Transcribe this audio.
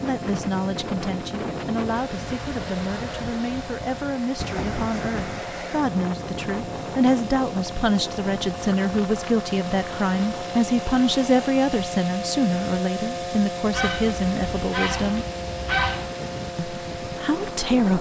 Let this knowledge content you, and allow the secret of the murder to remain for ever a mystery upon earth. God knows the truth, and has doubtless punished the wretched sinner who was guilty of that crime, as he punishes every other sinner, sooner or later, in the course of his ineffable wisdom." "How terrible!"